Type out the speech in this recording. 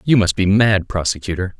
You must be mad, prosecutor.